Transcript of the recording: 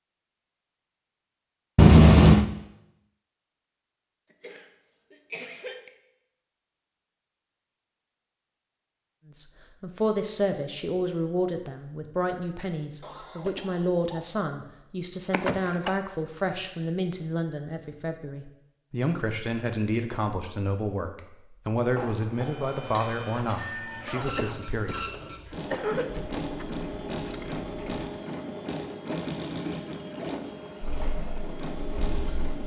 And for this service she always rewarded them with bright new pennies, of which my lord her son used to send her down a bagful fresh from the mint in London every February. The young Christian had indeed accomplished a noble work, and whether it was admitted by the father or not, she was his superior.